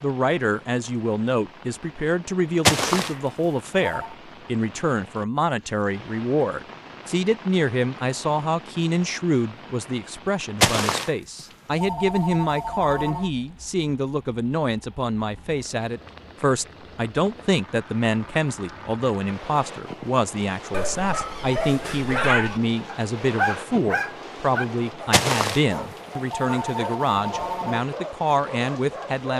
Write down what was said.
The writer, as you will note, is prepared to reveal the truth of the whole affair in return for a monetary reward. Seated near him, I saw how keen and shrewd was the expression upon his face. I had given him my card, and he, seeing the look of annoyance upon my face, added, "First, I don't think that the man Kemsley, although an impostor, was the actual assassin. I think he regarded me as a bit of a fool. Probably I had been." Returning to the garage, mounted the car, and with headlamp